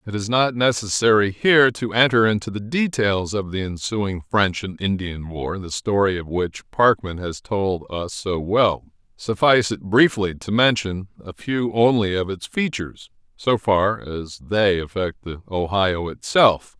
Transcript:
It is not necessary here to enter into the details of the ensuing French and Indian War, the story of which Parkman has told us so well. Suffice it briefly to mention a few only of its features, so far as they affect the Ohio itself.